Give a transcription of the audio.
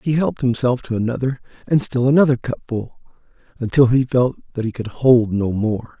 He helped himself to another and still another cupful, until he felt that he could hold no more.